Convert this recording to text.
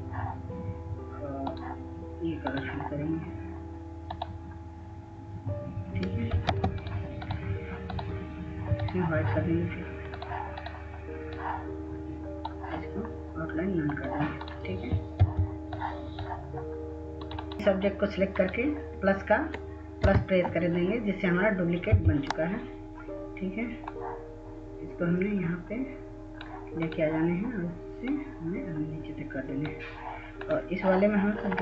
ये करेक्शन करेंगे। ठीक है, इसमें व्हाइट कर देंगे, फिर इसको आउटलाइन नन कर देंगे। ठीक है, सब्जेक्ट को सिलेक्ट करके प्लस प्रेस कर देंगे, जिससे हमारा डुप्लीकेट बन चुका है। ठीक है, इसको हमने यहाँ पे लेके आ जाने हैं और इससे हमें नीचे तक कर देने हैं। और इस वाले में हम